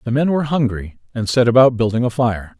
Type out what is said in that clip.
The men were hungry and set about building a fire.